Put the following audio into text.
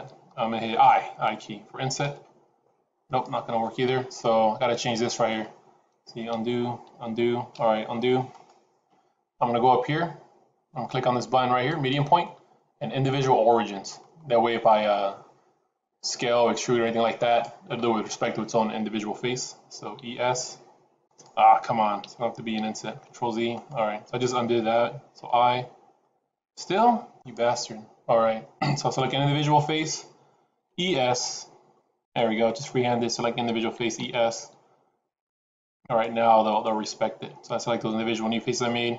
I'm gonna hit I key for inset. Nope, not gonna work either. So I gotta change this right here. See, undo, undo. All right, undo. I'm gonna go up here. I'm gonna click on this button right here, medium point, and individual origins. That way, if I scale, extrude, or anything like that, it'll do it with respect to its own individual face. So ES. Come on, it's gonna have to be an inset. Control Z. All right, so I just undid that. So I. Still, you bastard. All right, so I'll select an individual face. ES. There we go. Just freehand this. Select individual face. ES. All right, now they'll respect it. So I select those individual new faces I made.